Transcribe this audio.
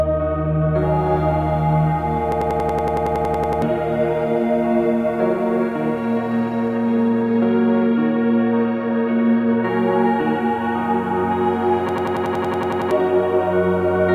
(no speech)